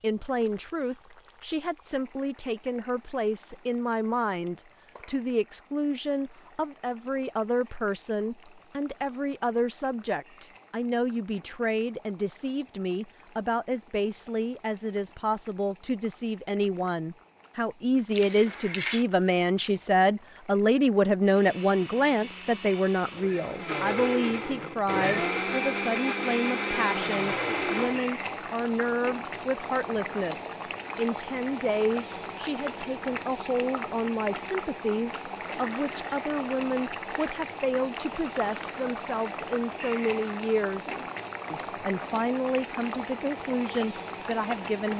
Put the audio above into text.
In plain truth, she had simply taken her place in my mind to the exclusion of every other person and every other subject. I know you betrayed and deceived me about as basely as it is possible to deceive anyone. How easy it is to deceive a man, she said. A lady would have known at one glance that they were not real. I believe, he cried with a sudden flame of passion, women are nerved with heartlessness. In 10 days, she had taken a hold on my sympathies, of which other women would have failed to possess themselves in so many years, and finally come to the conclusion that I have given